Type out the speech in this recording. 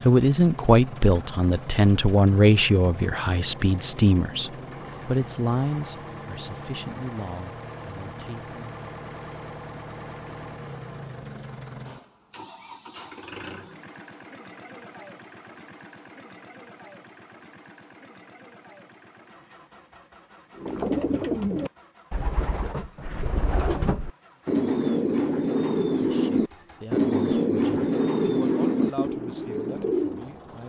so it isn't quite built on the 10-to-1 ratio of your high-speed steamers, but its lines are sufficiently long and will taper. The utmost rigidity. If you are not allowed to receive a letter from me, I